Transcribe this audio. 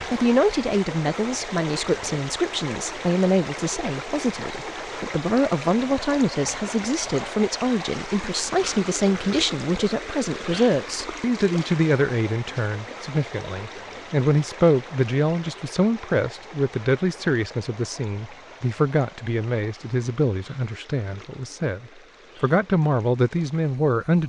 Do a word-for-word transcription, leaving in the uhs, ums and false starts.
By the united aid of medals, manuscripts and inscriptions, I am enabled to say, positively, that the borough of Vondervotteimittis has existed from its origin in precisely the same condition which it at present preserves. He gazed at each of the other eight in turn, significantly, and when he spoke, the geologist was so impressed with the deadly seriousness of the scene that he forgot to be amazed at his ability to understand what was said, forgot to marvel that these men were, undeniably,